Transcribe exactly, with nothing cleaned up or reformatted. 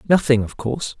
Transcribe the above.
Nothing, of course.